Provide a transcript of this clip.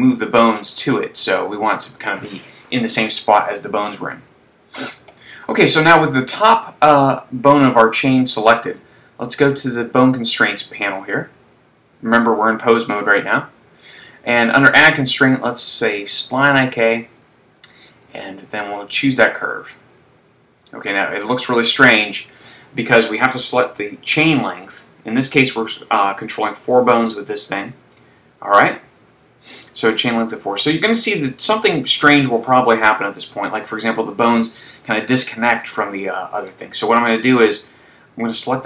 move the bones to it, so we want it to kind of be in the same spot as the bones were in. Okay, so now with the top bone of our chain selected, let's go to the Bone Constraints panel here. Remember, we're in pose mode right now. And under Add Constraint, let's say Spline IK, and then we'll choose that curve. Okay, now it looks really strange because we have to select the chain length. In this case, we're controlling 4 bones with this thing. Alright? So chain length of 4. So you're going to see that something strange will probably happen at this point. Like, for example, the bones kind of disconnect from the other thing. So what I'm going to do is I'm going to select